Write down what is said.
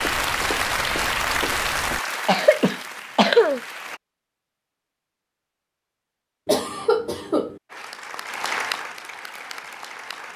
(no speech)